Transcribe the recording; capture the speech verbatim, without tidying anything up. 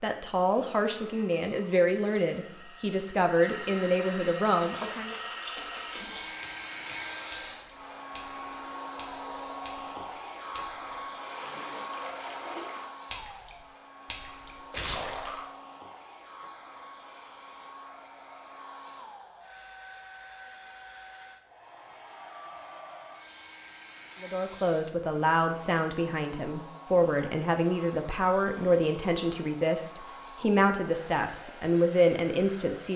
That tall, harsh-looking man is very learned. He discovered, in the neighborhood of Rome, a kind of... The door closed with a loud sound behind him. Forward, and having neither the power nor the intention to resist, he mounted the steps, and was in an instant seated